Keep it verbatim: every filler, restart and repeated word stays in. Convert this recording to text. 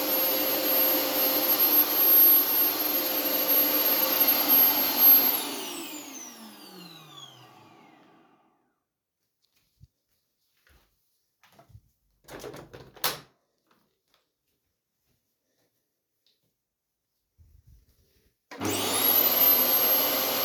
(no speech)